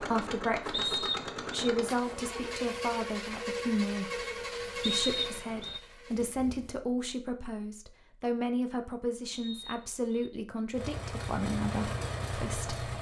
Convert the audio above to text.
After breakfast, she resolved to speak to her father about the funeral. He shook his head and assented to all she proposed, though many of her propositions absolutely contradicted one another.